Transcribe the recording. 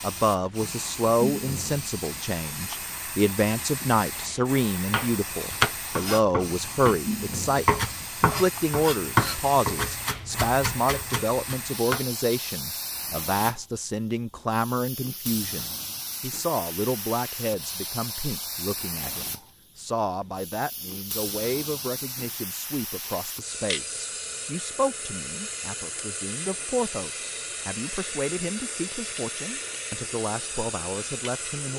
Above was a slow, insensible change, the advance of night, serene and beautiful. Below was hurry, excitement, conflicting orders, pauses, spasmodic developments of organization, a vast ascending clamor and confusion. He saw little black heads become pink looking at him, saw by that means a wave of recognition sweep across the space. "You spoke to me," Athos resumed, "of Porthos. Have you persuaded him to seek his fortune?" And if the last 12 hours had left him in